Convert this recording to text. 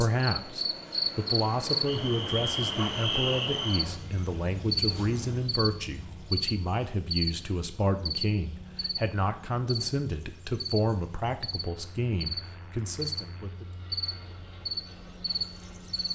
Perhaps the philosopher who addresses the Emperor of the East in the language of reason and virtue, which he might have used to a Spartan king, had not condescended to form a practicable scheme consistent with the